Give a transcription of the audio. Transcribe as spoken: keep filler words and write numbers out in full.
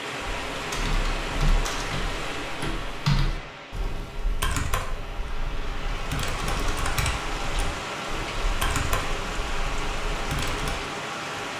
(no speech)